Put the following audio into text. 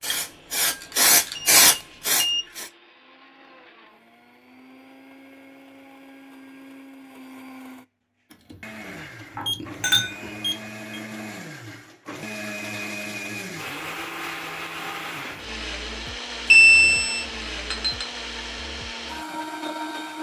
(no speech)